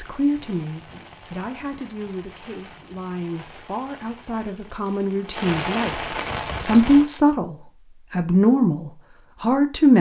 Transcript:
It's clear to me that I had to deal with a case lying far outside of the common routine of life. Something subtle, abnormal, hard to measure.